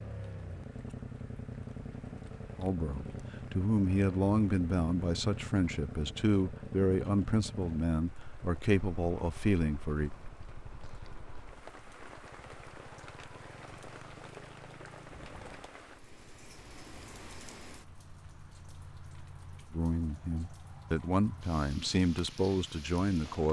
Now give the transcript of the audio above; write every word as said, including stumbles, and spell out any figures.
Marlborough, to whom he had long been bound by such friendship as two very unprincipled men are capable of feeling for each. Him at one time seemed disposed to join the cause